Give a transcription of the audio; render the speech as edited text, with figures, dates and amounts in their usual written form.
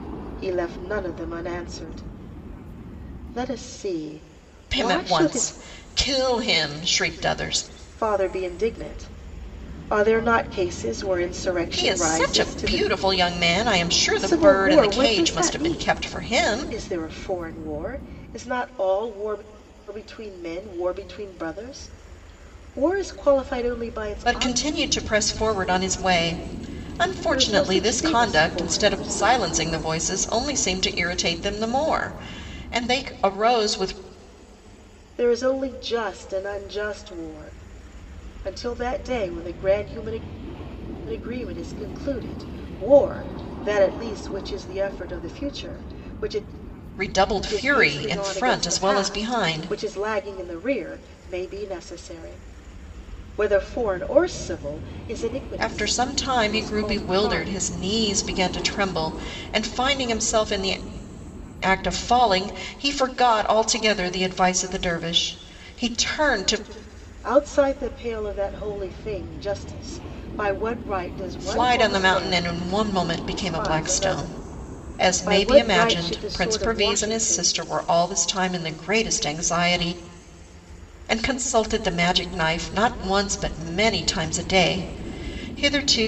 He left none of them unanswered. Let us see. Him at once. Kill him, shrieked others. Father be indignant. Are there not cases where insurrection rises? He is such a beautiful young man. I am sure the bird in the cage must have been kept for him. Is there a foreign war? Is not all war between men, war between brothers? War is qualified only by its but continued to press forward on his way. Unfortunately, this conduct, instead of silencing the voices, only seemed to irritate them the more, and they arose with... There is only just and unjust war, until that day when the grand human agreement is concluded. War, that at least which is the effort of the future, which it redoubled fury in front as well as behind, which is lagging in the rear, may be necessary. Whether foreign or civil, is iniquitous. After some time he grew bewildered, his knees began to tremble, and finding himself in the act of falling, he forgot altogether the advice of the dervish. He turned to... Outside the pale of that holy thing, justice, by what right does one fly down the mountain and in one moment became a black stone? As may be imagined, Prince Perviz and his sister were all this time in the greatest anxiety, and consulted the magic knife not once but many times a day. Hitherto